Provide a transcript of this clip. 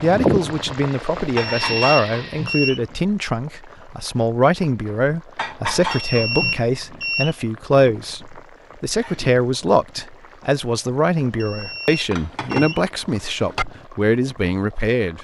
The articles which had been the property of Vassalaro included a tin trunk, a small writing bureau, a secretaire bookcase, and a few clothes. The secretaire was locked, as was the writing bureau. In a blacksmith shop, where it is being repaired.